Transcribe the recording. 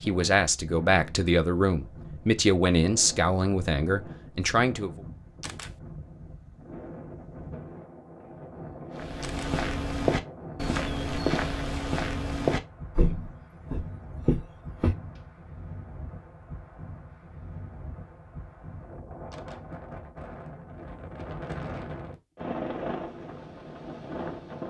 He was asked to go back to the other room. Mitya went in, scowling with anger, and trying to avoid...